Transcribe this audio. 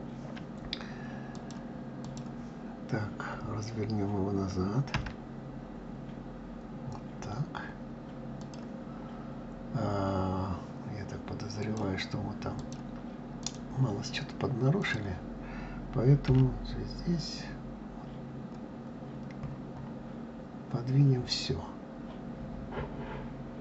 Так, развернем его назад. Вот так. Я так подозреваю, что мы там мало что-то поднарушили. Поэтому здесь подвинем все.